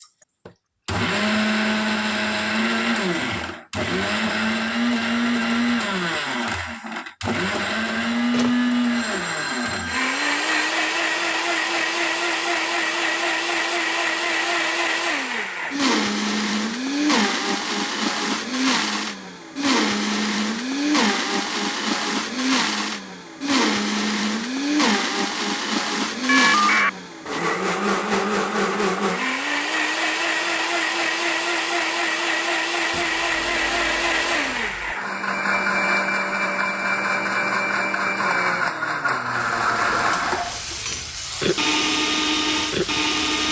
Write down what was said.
(no speech)